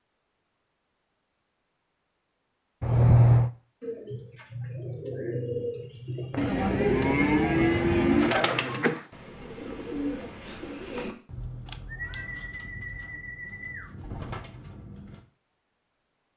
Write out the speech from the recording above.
(no speech)